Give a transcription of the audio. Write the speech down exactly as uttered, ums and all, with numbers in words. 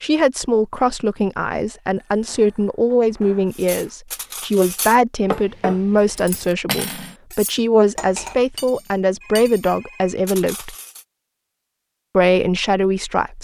She had small cross-looking eyes and uncertain, always moving ears. She was bad-tempered and most unsociable, but she was as faithful and as brave a dog as ever lived. Grey and shadowy stripes.